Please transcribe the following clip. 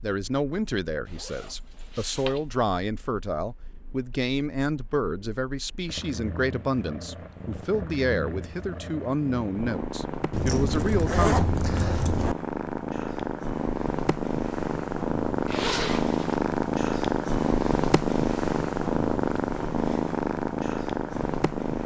There is no winter there, he says. A soil dry and fertile, with game and birds of every species in great abundance, who filled the air with hitherto unknown notes. It was a real continent.